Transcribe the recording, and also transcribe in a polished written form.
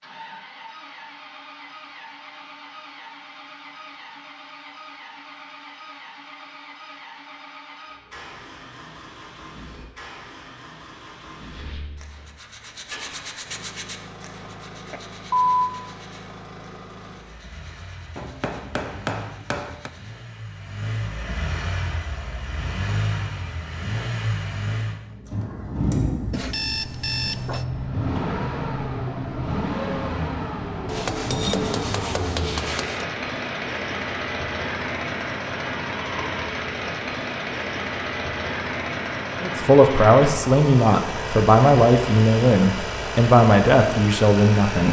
Full of prowess, slay me not, for by my life ye may win, and by my death ye shall win nothing.